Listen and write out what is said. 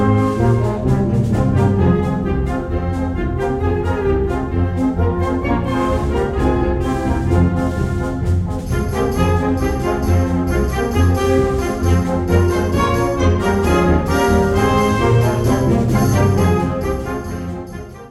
(no speech)